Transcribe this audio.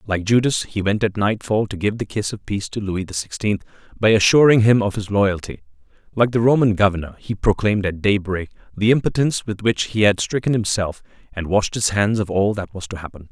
Like Judas, he went at nightfall to give the kiss of peace to Louis XVI by assuring him of his loyalty. Like the Roman governor, he proclaimed at daybreak the impotence with which he had stricken himself and washed his hands of all that was to happen.